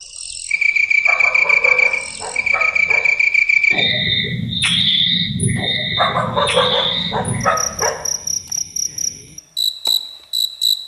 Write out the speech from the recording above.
(no speech)